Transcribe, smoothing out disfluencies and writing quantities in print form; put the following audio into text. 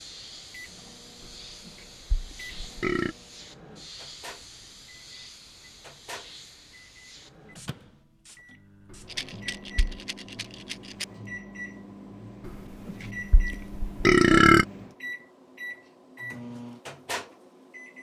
(no speech)